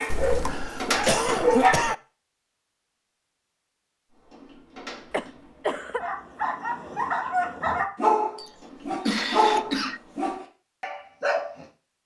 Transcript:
(no speech)